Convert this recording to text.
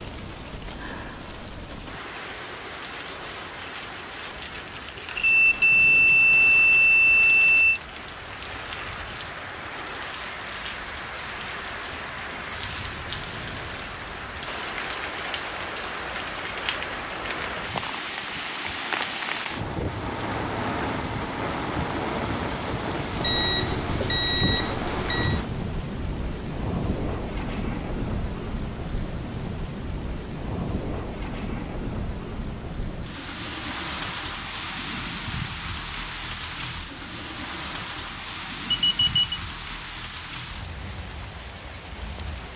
(no speech)